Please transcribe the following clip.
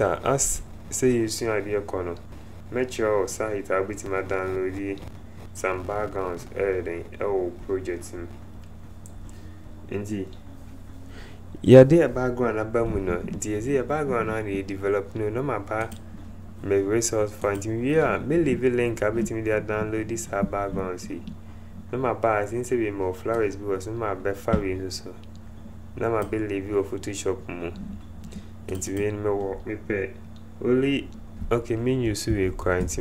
As say you see idea corner. Make sure site a bit my download some backgrounds then projects. Indeed. Yeah, there background abamuno. It is a background I develop no mapa. Make resource find me leave a link a bit media download this background see. No mapa since we more flowers because no my befa we so. No my believe you Photoshop more. And to me repair only okay mean you see a